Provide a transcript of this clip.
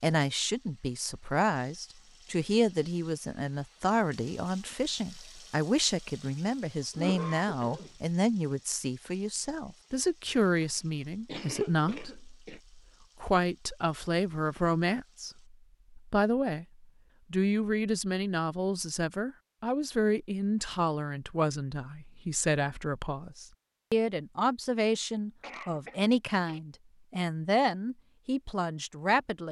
and I shouldn't be surprised to hear that he was an authority on fishing. I wish I could remember his name now, and then you would see for yourself. This is a curious meeting, is it not? Quite a flavor of romance. By the way, do you read as many novels as ever? I was very intolerant, wasn't I? He said after a pause. An observation of any kind, and then he plunged rapidly